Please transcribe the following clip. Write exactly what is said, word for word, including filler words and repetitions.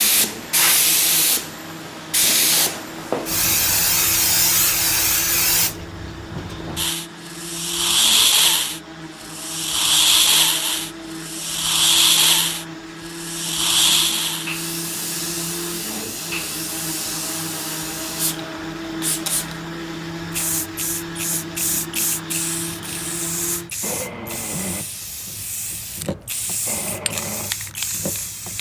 (no speech)